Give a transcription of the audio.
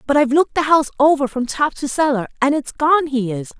But I've looked the house over from top to cellar, and it's gone, he is.